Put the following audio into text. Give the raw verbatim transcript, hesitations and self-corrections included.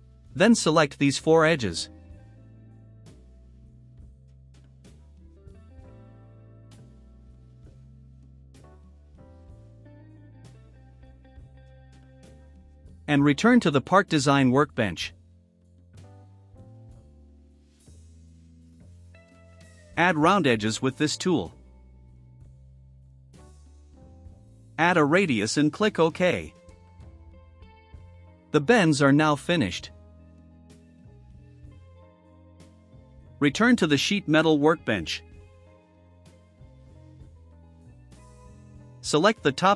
Then select these four edges. And return to the Part Design workbench. Add round edges with this tool. Add a radius and click OK. The bends are now finished. Return to the Sheet Metal workbench. Select the top